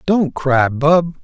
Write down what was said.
Don't cry, bub.